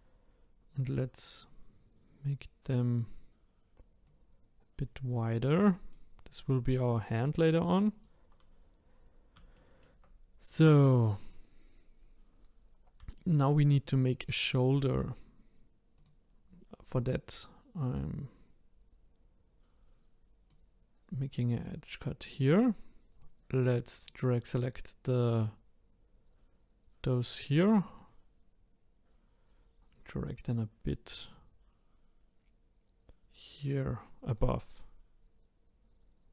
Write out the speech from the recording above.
And let's make them a bit wider. This will be our hand later on. So now we need to make a shoulder. For that, I'm making an edge cut here. Let's drag select those here. Drag them a bit here above.